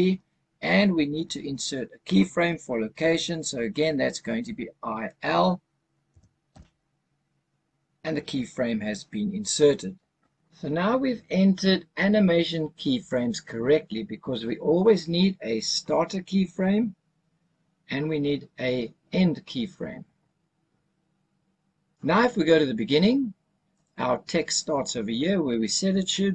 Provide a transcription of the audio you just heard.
and we need to insert a keyframe for location. So again, that's going to be IL, and the keyframe has been inserted. So now we've entered animation keyframes correctly, because we always need a starter keyframe and we need a end keyframe. Now if we go to the beginning, our text starts over here where we said it should.